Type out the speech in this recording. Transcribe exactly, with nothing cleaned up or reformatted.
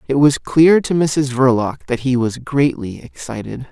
It was clear to Missus Verloc that he was greatly excited.